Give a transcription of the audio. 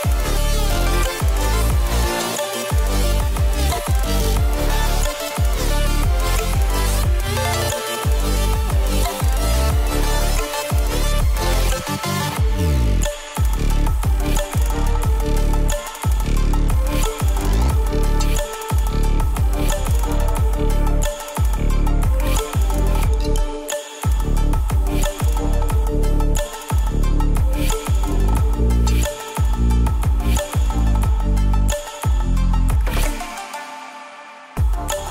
(no speech)